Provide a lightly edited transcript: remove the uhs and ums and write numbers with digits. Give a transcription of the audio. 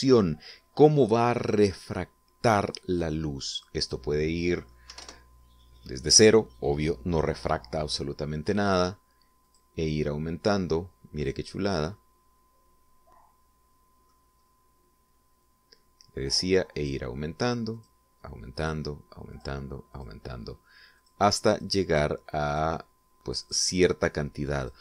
cuestión, ¿cómo va a refractar la luz? Esto puede ir desde 0, obvio, no refracta absolutamente nada, e ir aumentando. Mire qué chulada. Le decía, e ir aumentando, aumentando, aumentando, aumentando, hasta llegar a pues cierta cantidad.